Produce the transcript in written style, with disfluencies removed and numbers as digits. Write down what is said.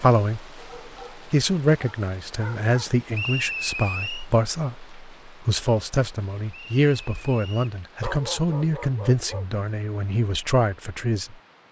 Following, he soon recognized him as the English spy Barsad, whose false testimony years before in London had come so near convincing Darnay when he was tried for treason.